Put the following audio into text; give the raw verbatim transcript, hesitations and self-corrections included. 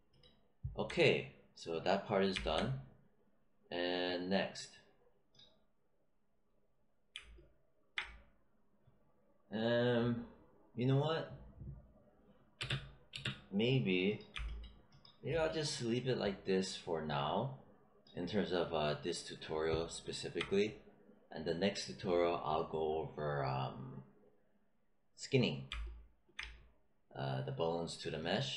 Okay, so that part is done. And next, um, you know what? Maybe, maybe I'll just leave it like this for now, in terms of uh, this tutorial specifically. And the next tutorial, I'll go over um, skinning uh, the bones to the mesh.